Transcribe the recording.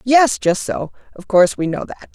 Yes, just so. Of course, we know that.